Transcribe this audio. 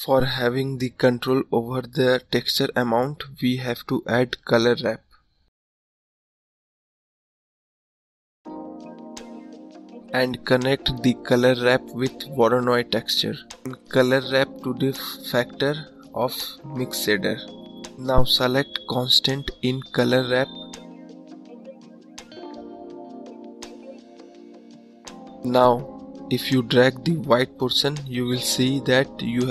For having the control over the texture amount, we have to add color wrap. And connect the color wrap with Voronoi texture. Color wrap to the factor of mix shader. Now select constant in color wrap. Now if you drag the white portion, you will see that you